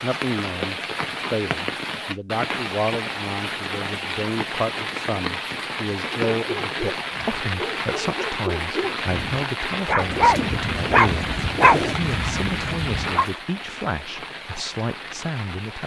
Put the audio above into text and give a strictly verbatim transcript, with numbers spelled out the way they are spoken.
Nothing more. Later, the doctor waddled on to where his Dane Cartlet's son, who was ill of the pip. Often, at such times, I held the telephone receiver to my ear, hearing simultaneously with each flash a slight sound in the telephone.